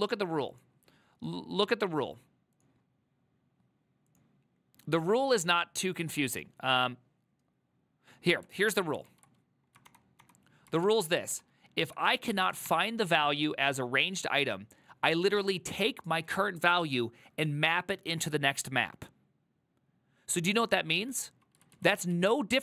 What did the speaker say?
Look at the rule. Look at the rule. The rule is not too confusing. Here's the rule. The rule's this. If I cannot find the value as a ranged item, I literally take my current value and map it into the next map. So do you know what that means? That's no different